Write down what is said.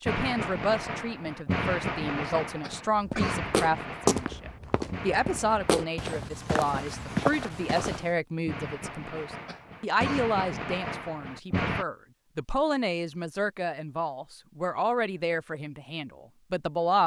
Chopin's robust treatment of the first theme results in a strong piece of craftsmanship. The episodical nature of this ballade is the fruit of the esoteric moods of its composer. The idealized dance forms he preferred. The Polonaise, mazurka, and valse were already there for him to handle, but the ballade